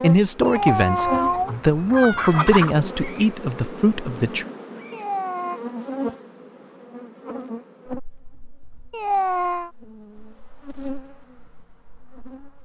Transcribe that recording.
In historic events, the rule forbidding us to eat of the fruit of the tree